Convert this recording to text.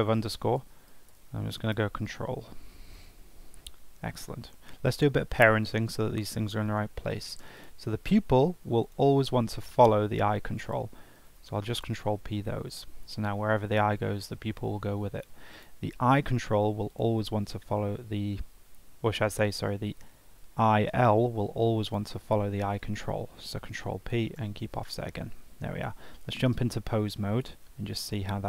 underscore. I'm just going to go control. Excellent. Let's do a bit of parenting so that these things are in the right place. So the pupil will always want to follow the eye control. So I'll just control P those. So now wherever the eye goes, the pupil will go with it. The eye control will always want to follow the, or should I say, sorry, the IL will always want to follow the eye control. So control P and keep offset again. There we are. Let's jump into pose mode and just see how that